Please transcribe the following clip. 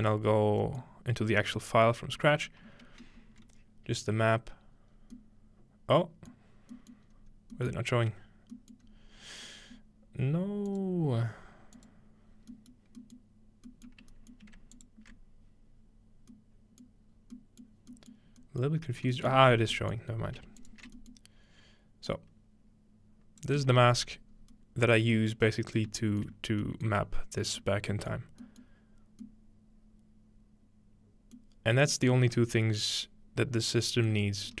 and I'll go into the actual file from scratch. Just the map. Oh, why is it not showing? No. A little bit confused. Ah, it is showing. Never mind. So this is the mask that I use basically to map this back in time. And that's the only two things that the system needs